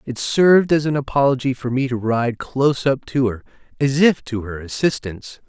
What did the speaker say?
It served as an apology for me to ride close up to her, as if to her assistance.